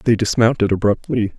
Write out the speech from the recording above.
They dismounted abruptly,